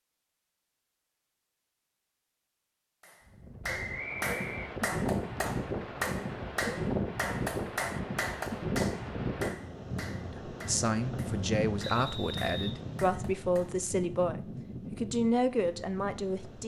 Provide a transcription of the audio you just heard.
A sign for J was afterward added, "Wrath befall this silly boy, who could do no good and might do with